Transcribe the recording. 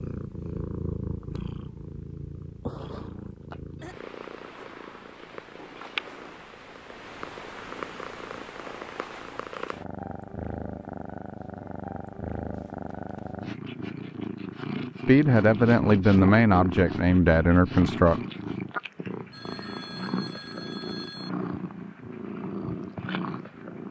Speed had evidently been the main object aimed at Interconstruct.